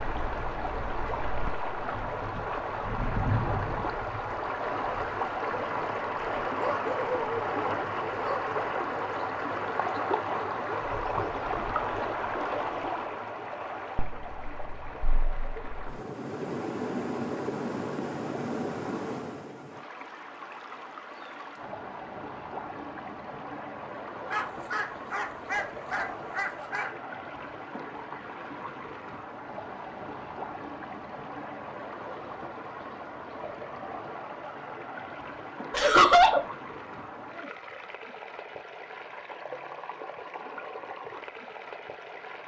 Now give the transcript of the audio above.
(no speech)